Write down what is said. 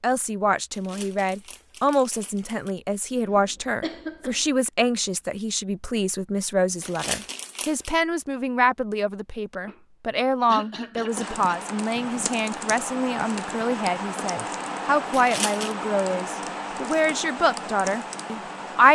Elsie watched him while he read, almost as intently as he had watched her, for she was anxious that he should be pleased with Miss Rose's letter. His pen was moving rapidly over the paper, but ere long there was a pause, and laying his hand caressingly on the curly head, he said, "How quiet my little girl is. But where is your book, daughter?"